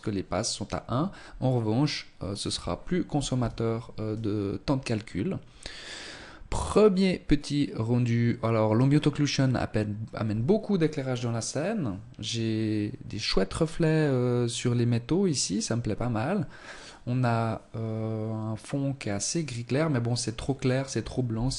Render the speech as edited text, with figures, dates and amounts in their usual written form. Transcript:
que les passes sont à 1. En revanche, ce sera plus consommateur de temps de calcul. Premier petit rendu, alors l'Ambient Occlusion amène beaucoup d'éclairage dans la scène. J'ai des chouettes reflets sur les métaux ici, ça me plaît pas mal. On a un fond qui est assez gris clair, mais bon, c'est trop clair, c'est trop blanc,